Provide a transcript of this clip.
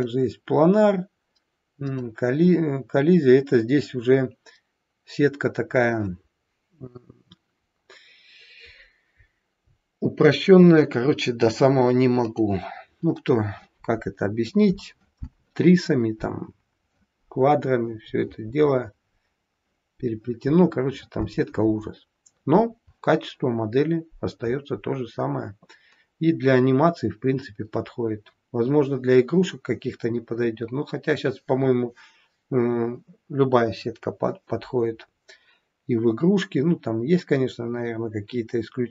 Также есть планар, коллизия. Это здесь уже сетка такая упрощенная, короче, до самого не могу. Ну, как это объяснить? Трисами, там, квадрами, все это дело переплетено. Короче, там сетка ужас. Но качество модели остается то же самое. И для анимации, в принципе, подходит. Возможно, для игрушек каких-то не подойдет. Ну, хотя сейчас, по-моему, любая сетка подходит и в игрушки. Ну, там есть, конечно, наверное, какие-то исключения.